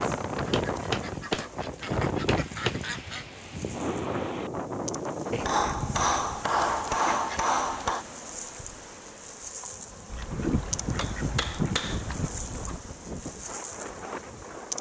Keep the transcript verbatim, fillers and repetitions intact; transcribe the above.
(no speech)